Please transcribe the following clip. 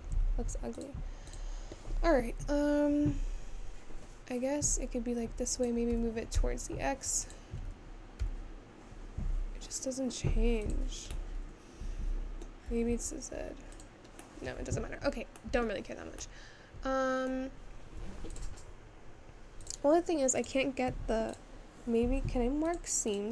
Looks ugly. Alright, I guess it could be like this way, maybe move it towards the X. It just doesn't change. Maybe it's the Z. No, it doesn't matter. Okay, don't really care that much. Only thing is I can't get the, maybe, can I mark seams?